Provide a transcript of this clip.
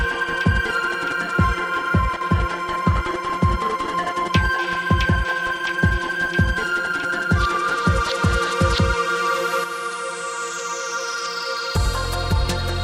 (no speech)